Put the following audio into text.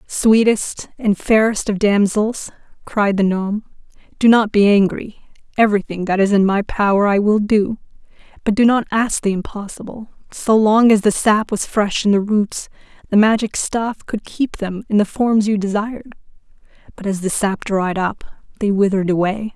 "Sweetest and fairest of damsels," cried the gnome, "do not be angry. Everything that is in my power I will do. But do not ask the impossible. So long as the sap was fresh in the roots, the magic stuff could keep them in the forms you desired. But as the sap dried up, they withered away.